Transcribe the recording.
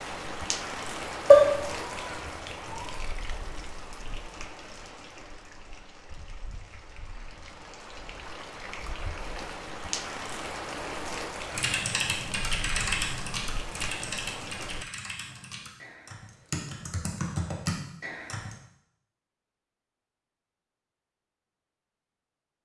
(no speech)